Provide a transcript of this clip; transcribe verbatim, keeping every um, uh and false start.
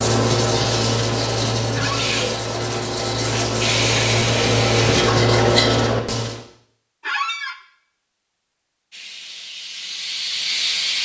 (no speech)